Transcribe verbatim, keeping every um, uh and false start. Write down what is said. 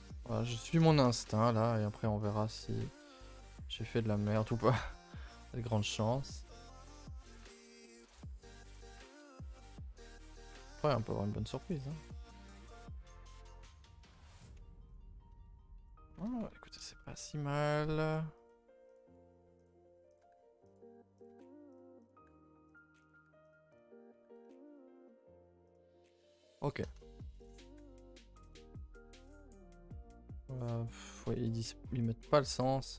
Voilà, je suis mon instinct là et après on verra si j'ai fait de la merde ou pas. Il y a de grandes chances. Après on peut avoir une bonne surprise. Hein. Oh, écoutez, c'est pas si mal. Ok. Euh, ouais, ils, disent, ils mettent pas le sens.